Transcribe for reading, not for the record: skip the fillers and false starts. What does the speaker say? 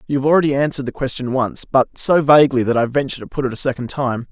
You've already answered the question once, but so vaguely that I venture to put it a second time.